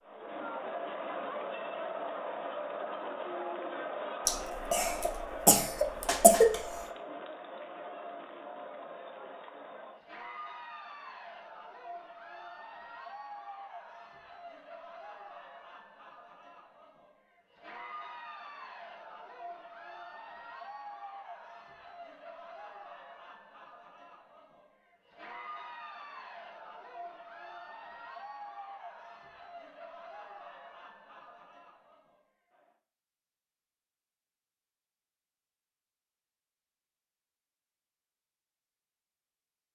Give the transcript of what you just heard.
(no speech)